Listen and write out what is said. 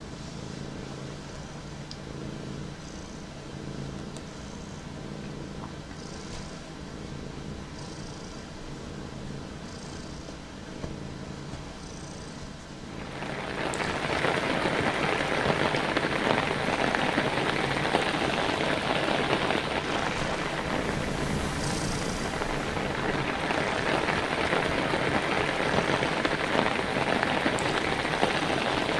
(no speech)